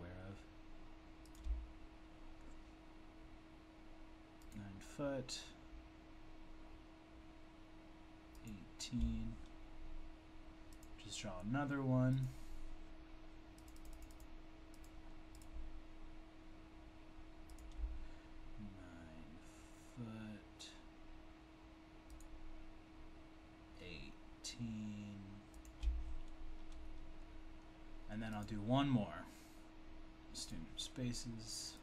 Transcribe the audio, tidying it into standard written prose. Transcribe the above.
aware of. 9 foot, 18. Just draw another one. Foot 18, and then I'll do one more. Student spaces.